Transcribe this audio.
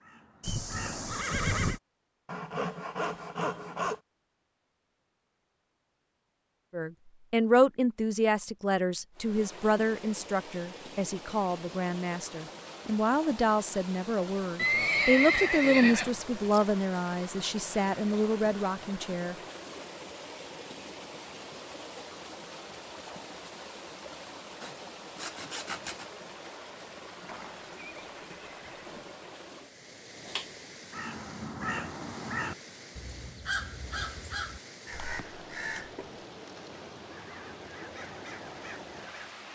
and wrote enthusiastic letters to his brother instructor, as he called the Grand Master. And while the dolls said never a word, they looked at their little mistress with love in their eyes as she sat in the little red rocking chair.